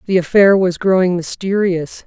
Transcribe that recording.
The affair was growing mysterious.